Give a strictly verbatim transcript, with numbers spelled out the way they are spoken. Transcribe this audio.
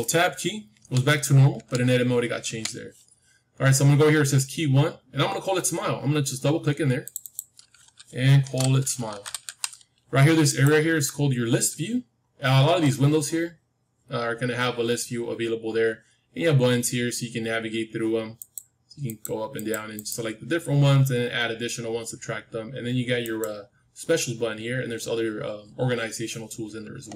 tab key. It was back to normal, but in edit mode it got changed there. Alright, so I'm going to go here, it says key one, and I'm going to call it smile. I'm going to just double click in there and call it smile. Right here, this area here is called your list view. Uh, a lot of these windows here uh, are going to have a list view available there. And you have buttons here so you can navigate through them. So you can go up and down and select the different ones and add additional ones, subtract them. And then you got your uh, special button here, and there's other uh, organizational tools in there as well.